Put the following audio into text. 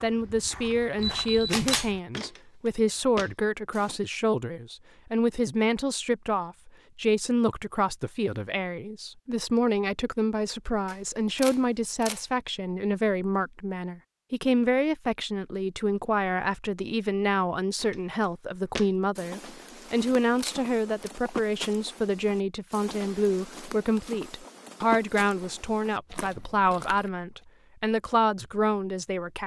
Then with the spear and shield in his hands, with his sword girt across his shoulders, and with his mantle stripped off, Jason looked across the field of Ares. This morning I took them by surprise and showed my dissatisfaction in a very marked manner. He came very affectionately to inquire after the even now uncertain health of the Queen Mother, and to announce to her that the preparations for the journey to Fontainebleau were complete. Hard ground was torn up by the plough of adamant, and the clods groaned as they were cast